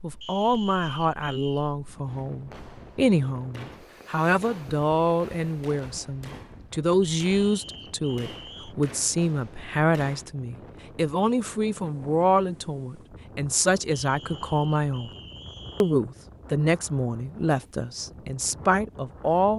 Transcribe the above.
With all my heart I long for home, any home, however dull and wearisome, to those used to it, would seem a paradise to me, if only free from broil and torment, and such as I could call my own. Ruth, the next morning, left us, in spite of all